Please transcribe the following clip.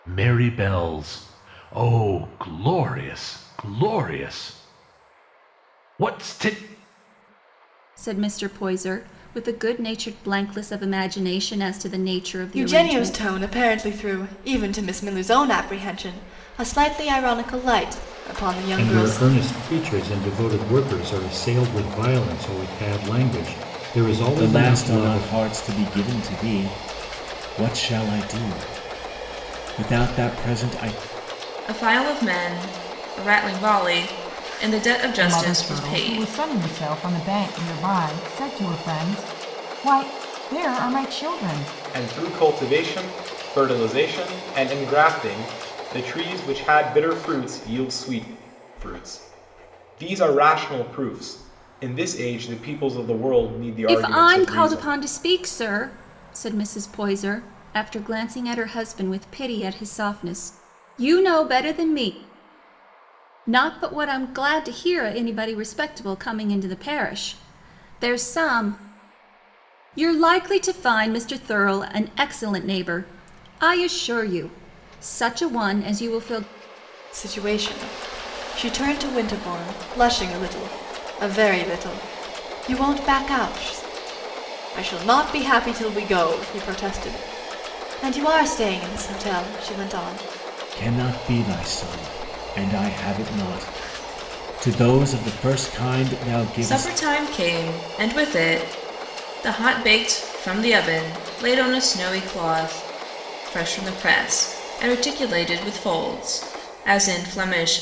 Merry bells! Oh, glorious, glorious! What's said Mr. Poyser, with a good-natured blankness of imagination as to the nature of the Eugenio's tone apparently threw, even to Miss Miller's own apprehension, a slightly ironical light upon the young girl's... And where earnest preachers and devoted workers are assailed with violence or with bad language, there is always... The last on our hearts to be given to thee. What shall I do? Without that present I... A file of men, a rattling volley, and the debt of justice was paid. Who was sunning herself on the bank nearby, said to her friends, "Why, there are my children." And through cultivation, fertilization, and engrafting, the trees which had bitter fruits yield sweet fruits. These are rational proofs. In this age, the peoples of the world need the arguments of reason. If I'm called upon to speak, sir, said Mrs. Poyser, after glancing at her husband with pity at his softness, you know better than me. Not but what I'm glad to hear of anybody respectable coming into the parish. There's some. You're likely to find Mr. Thurl an excellent neighbour, I assure you. Such a one as you will feel... Situation. She turned to Winterbourne, blushing a little, a very little. You won't back out. I shall not be happy till we go, he protested. And you are staying in this hotel, she went on. Cannot be thy son, and I have it not. To those of the first kind thou givest... Supper time came, and with it, the hot baked from the oven, laid on a snowy cloth, fresh from the press, and reticulated with folds, as in Flemish